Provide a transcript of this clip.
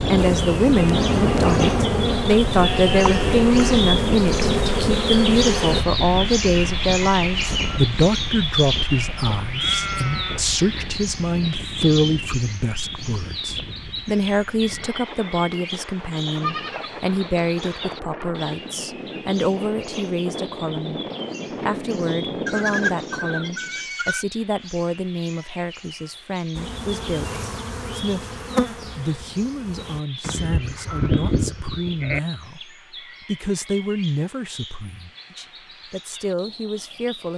and as the women looked on it, they thought that there were things enough in it to keep them beautiful for all the days of their lives. The doctor dropped his eyes and searched his mind thoroughly for the best words. Then Heracles took up the body of his companion, and he buried it with proper rites, and over it he raised a column. Afterward, around that column, a city that bore the name of Heracles' friend was built. Smith, the humans on Samos are not supreme now, because they were never supreme. But still he was fearful